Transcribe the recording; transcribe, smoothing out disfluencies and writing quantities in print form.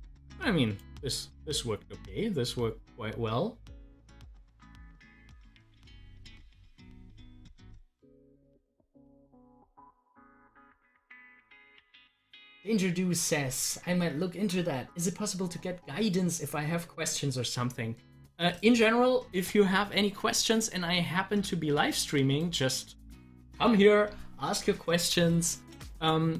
I mean, this worked okay. This worked quite well. Danger Do says, I might look into that. Is it possible to get guidance if I have questions or something? In general, if you have any questions and I happen to be live streaming, just come here, ask your questions.